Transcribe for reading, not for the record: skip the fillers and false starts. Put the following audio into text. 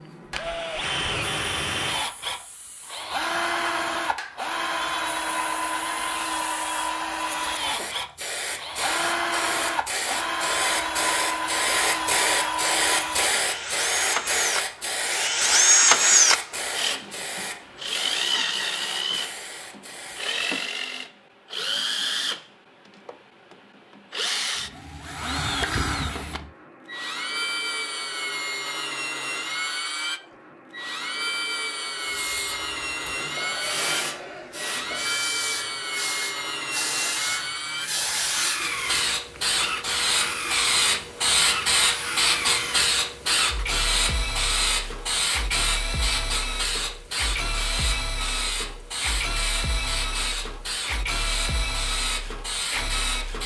(no speech)